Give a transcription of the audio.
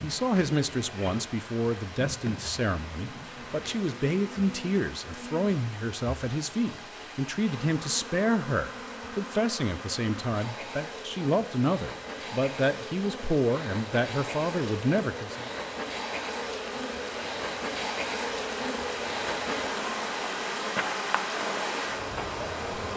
He saw his mistress once before the destined ceremony, but she was bathed in tears, and throwing herself at his feet, entreated him to spare her, confessing at the same time that she loved another, but that he was poor, and that her father would never consent.